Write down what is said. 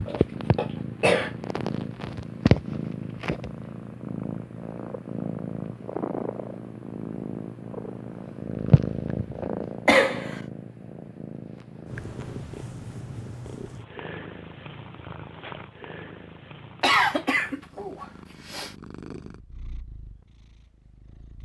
(no speech)